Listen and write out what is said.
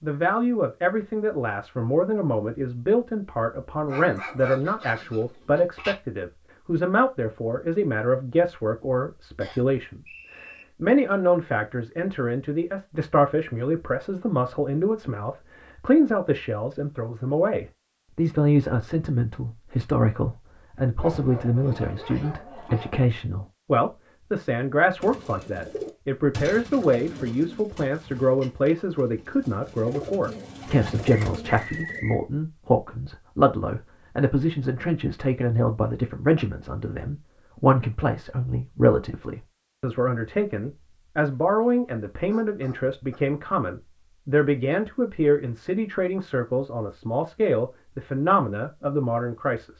The value of everything that lasts for more than a moment is built in part upon rents that are not actual but expectative, whose amount, therefore, is a matter of guesswork or speculation. Many unknown factors enter into the starfish merely presses the mussel into its mouth, cleans out the shells, and throws them away. These values are sentimental, historical, and possibly to the military student, educational. Well, the sandgrass works like that. It prepares the way for useful plants to grow in places where they could not grow before. Camps of Generals Chaffee, Morton, Hawkins, Ludlow, and the positions and trenches taken and held by the different regiments under them, one can place only relatively. Were undertaken, as borrowing and the payment of interest became common, there began to appear in city trading circles on a small scale the phenomena of the modern crisis.